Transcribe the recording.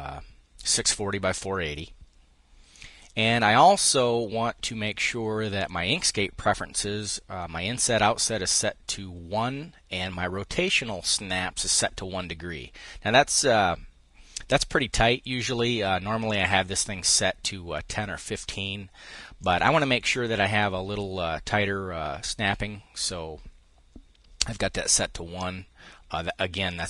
640 by 480. And I also want to make sure that my Inkscape preferences, my inset outset is set to 1 and my rotational snaps is set to 1 degree. Now that's pretty tight usually. Normally I have this thing set to 10 or 15, but I want to make sure that I have a little tighter snapping, so I've got that set to 1. Again,